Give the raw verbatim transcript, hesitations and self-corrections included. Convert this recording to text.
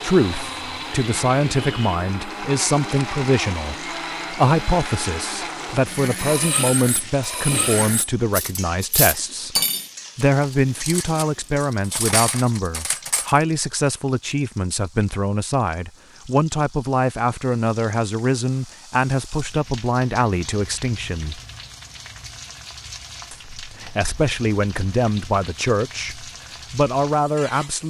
Truth, to the scientific mind, is something provisional, a hypothesis that for the present moment best conforms to the recognized tests. There have been futile experiments without number. Highly successful achievements have been thrown aside. One type of life after another has arisen and has pushed up a blind alley to extinction. Especially when condemned by the Church, but are rather absolute